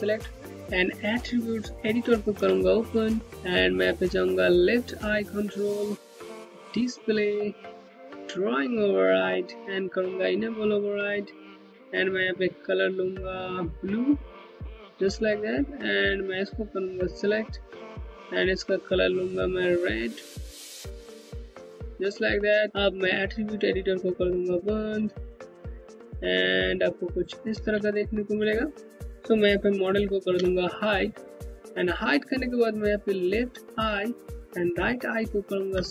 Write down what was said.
Select and attributes editor को करूँगा open and मैं पे जाऊँगा left I control display drawing override and करूँगा इनेबल ओवरराइड एंड मैं यहाँ पे कलर लूँगा blue just like that and मैं इसको करूँगा सिलेक्ट एंड इसका कलर लूँगा मैं रेड जस्ट लाइक दैट। अब मैं एट्रीब्यूट एडिटर को कर दूँगा बंद एंड आपको कुछ इस तरह का देखने को मिलेगा। तो मैं यहाँ पे मॉडल को कर दूँगा हाइड एंड हाइड करने के बाद मैं यहाँ पे left I and right I को करूँगा